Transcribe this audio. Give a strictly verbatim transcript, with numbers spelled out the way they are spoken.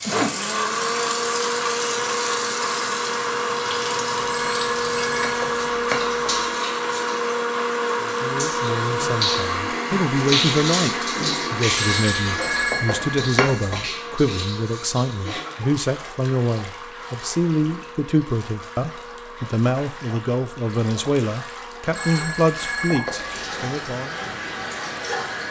Morning sunshine. What are we waiting for night? Suggested his nephew, and he stood at his elbow, quivering with excitement. Cusack flung away. Obscenely vituperative. At the mouth of the Gulf of Venezuela, Captain Blood's fleet. From the